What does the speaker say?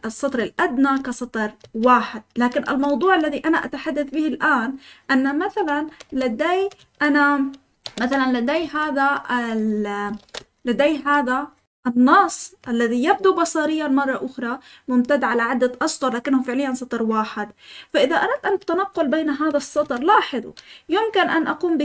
السطر الأدنى كسطر واحد. لكن الموضوع الذي أنا أتحدث به الآن أن مثلا لدي هذا النص الذي يبدو بصريا مرة أخرى ممتد على عدة أسطر لكنه فعليا سطر واحد. فإذا أردت أن التنقل بين هذا السطر، لاحظوا يمكن أن أقوم